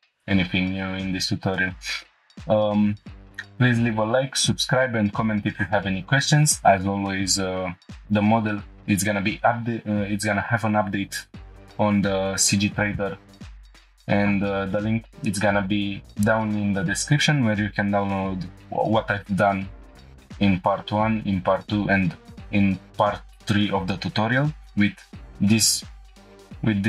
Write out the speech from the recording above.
anything new in this tutorial. Please leave a like, subscribe and comment if you have any questions. As always, the model is gonna be it's gonna have an update on the CG Trader, and the link is gonna be down in the description, where you can download what I've done in part 1, in part 2 and in part 3 of the tutorial with this